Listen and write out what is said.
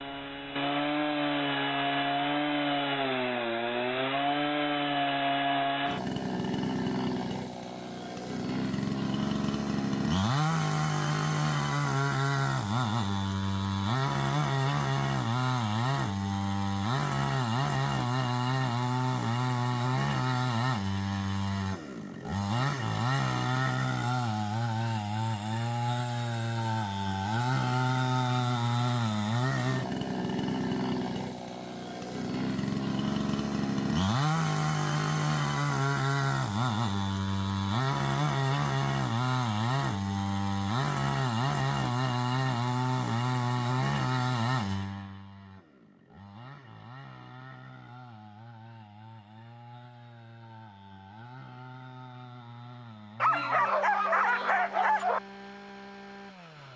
(no speech)